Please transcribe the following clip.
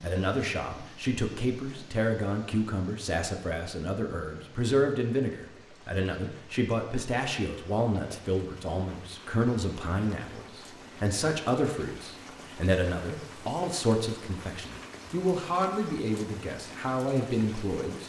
At another shop, she took capers, tarragon, cucumber, sassafras, and other herbs preserved in vinegar. At another, she bought pistachios, walnuts, filberts, almonds, kernels of pineapples, and such other fruits. And at another, all sorts of confectionery. You will hardly be able to guess how I have been employed